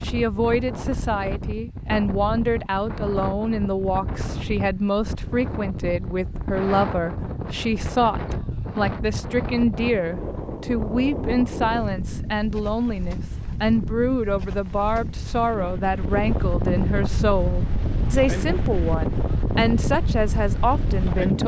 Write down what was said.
She avoided society, and wandered out alone in the walks she had most frequented with her lover. She sought, like the stricken deer, to weep in silence and loneliness, and brood over the barbed sorrow that rankled in her soul. It was a simple one, and such as has often been told.